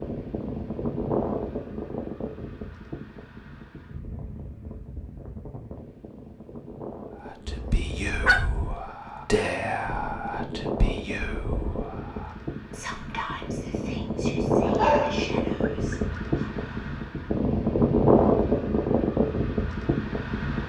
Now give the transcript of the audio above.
To be you. Dare to be you. Sometimes the things you say in the shadows